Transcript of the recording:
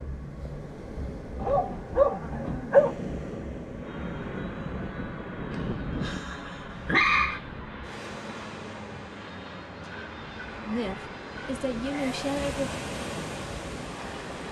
Liv, is that you who shared with